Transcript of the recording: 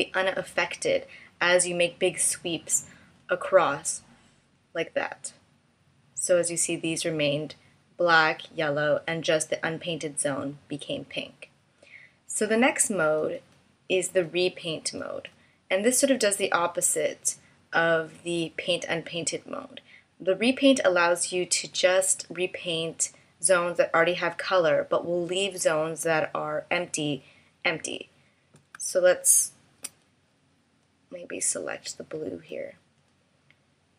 unaffected as you make big sweeps across like that. So as you see, these remained black, yellow, and just the unpainted zone became pink. So the next mode is the repaint mode, and this sort of does the opposite of the paint unpainted mode. The repaint allows you to just repaint zones that already have color, but will leave zones that are empty. So let's maybe select the blue here.